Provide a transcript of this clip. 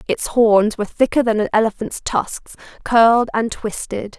Its horns were thicker than an elephant's tusks, curled and twisted.